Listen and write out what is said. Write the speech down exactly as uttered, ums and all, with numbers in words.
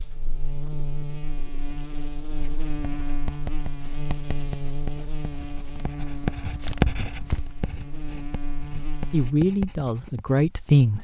He really does a great thing.